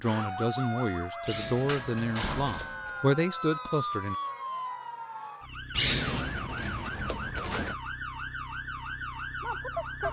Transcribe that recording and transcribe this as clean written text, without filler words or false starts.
drawn a dozen warriors to the door of the nearest loft, where they stood clustered in.